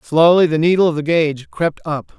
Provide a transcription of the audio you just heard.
Slowly the needle of the gauge crept up.